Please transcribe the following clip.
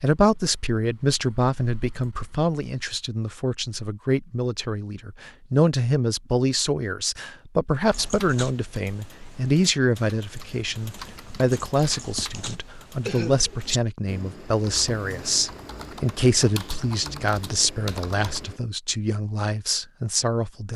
At about this period, Mr. Boffin had become profoundly interested in the fortunes of a great military leader, known to him as Bully Sawyers, but perhaps better known to fame, and easier of identification, by the classical student under the less Britannic name of Belisarius, in case it had pleased God to spare the last of those 2 young lives and sorrowful deaths.